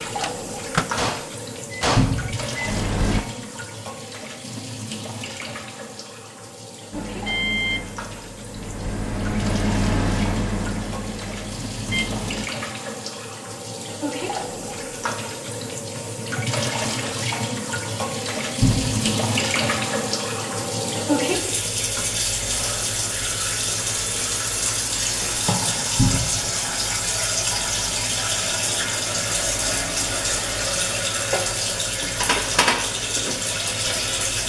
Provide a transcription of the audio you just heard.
(no speech)